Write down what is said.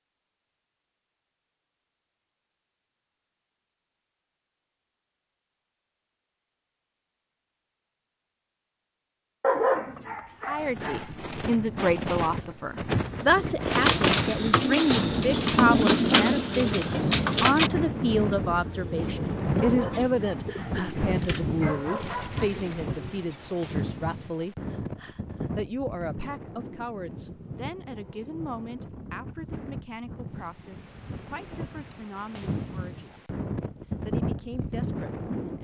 Hierarchy in the great philosopher. Thus it happens that we bring these big problems of metaphysics onto the field of observation. It is evident Pantagruel, facing his defeated soldiers wrathfully, that you are a pack of cowards. Then at a given moment, after this mechanical process, a quite different phenomenon emerges. That he became desperate,